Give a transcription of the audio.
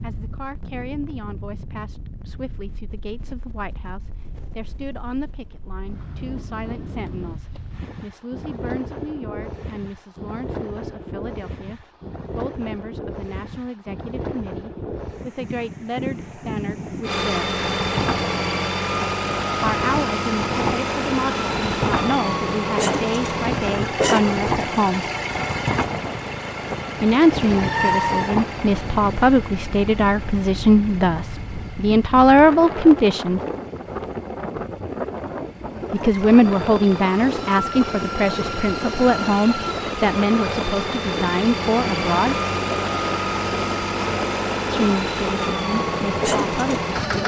As the car carrying the envoys passed swiftly through the gates of the White House, there stood on the picket line 2 silent sentinels, Miss Lucy Burns of New York and Mrs. Lawrence Lewis of Philadelphia, both members of the National Executive Committee, with a great lettered banner which read, "Our allies in the Cafe for Democracy do not know that we have a day-by-day unrest at home." In answering the criticism, Miss Paul publicly stated our position thus: "The intolerable condition because women were holding banners asking for the precious principle at home that men were supposed to be dying for abroad." Answering the criticism, Miss Paul publicly stated